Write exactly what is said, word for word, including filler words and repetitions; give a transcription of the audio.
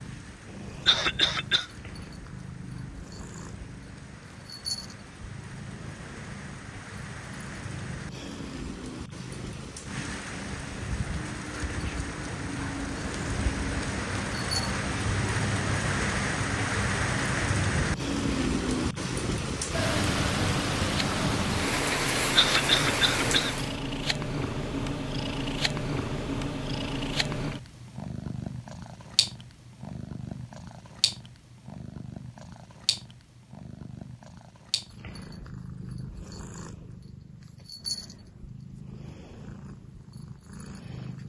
(no speech)